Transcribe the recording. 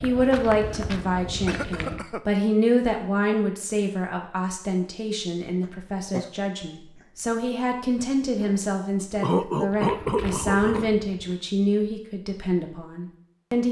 He would have liked to provide champagne, but he knew that wine would savor of ostentation in the professor's judgment. So he had contented himself instead with claret, a sound vintage which he knew he could depend upon.